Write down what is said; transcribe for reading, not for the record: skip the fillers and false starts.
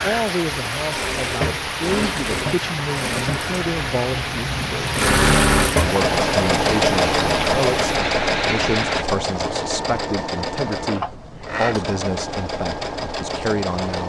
always a house about crazy the kitchen room until their volunteers go. Work with communication between prelates, missions, persons of suspected integrity, all the business, in fact, is carried on now